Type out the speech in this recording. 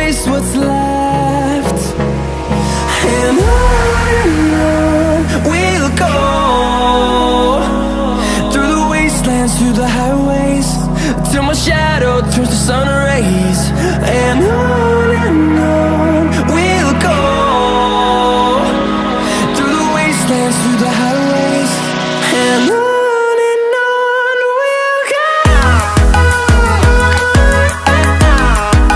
waste what's left, and on we'll go, through the wastelands, through the highways, till my shadow turns to sun rays. And on we'll go, through the wastelands, through the highways, and on.